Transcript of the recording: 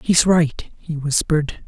"He's right," he whispered.